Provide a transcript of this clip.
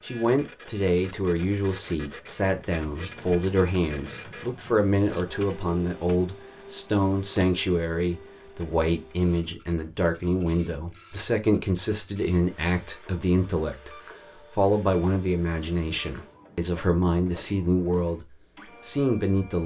She went today to her usual seat, sat down, folded her hands, looked for a minute or two upon the old stone sanctuary, the white image, and the darkening window. The second consisted in an act of the intellect, followed by one of the imagination, of her mind, the seething world, seeing beneath the